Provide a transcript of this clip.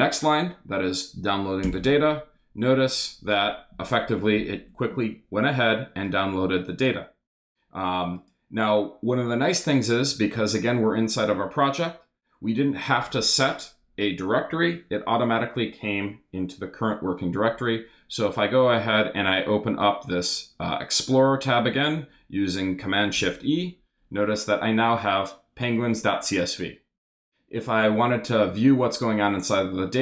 Next line, that is downloading the data. Notice that effectively it quickly went ahead and downloaded the data. Now, one of the nice things is, because again, we're inside of our project, we didn't have to set a directory. It automatically came into the current working directory. So if I go ahead and I open up this Explorer tab again using Command-Shift-E, notice that I now have penguins.csv. If I wanted to view what's going on inside of the data,